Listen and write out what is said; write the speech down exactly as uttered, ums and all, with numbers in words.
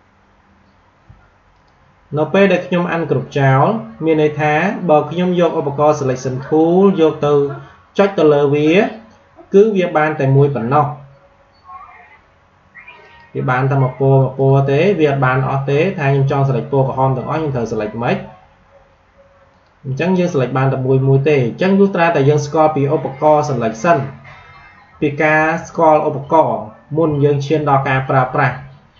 nó pe để nhom ăn cục cháo miền này thá bờ nhom vô opco selection tool vô từ check từ lờ vía cứ việc ban tại mũi phần nọ việc ban tham một po một po tế việc ban ở tế thay nhưng cho select po của hom từ ở những thời select mấy chẳng như select ban tập mũi mũi tê chẳng rút ra tại dân score bị opco selection pk score opco muốn dân chuyên đo ca pra pra